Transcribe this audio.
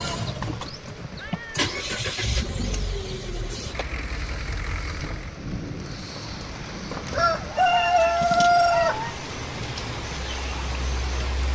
(no speech)